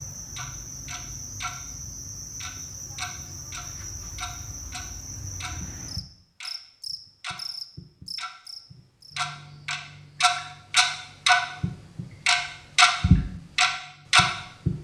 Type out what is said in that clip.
(no speech)